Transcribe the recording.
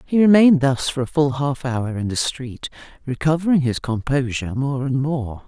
He remained thus for a full half-hour in the street, recovering his composure more and more.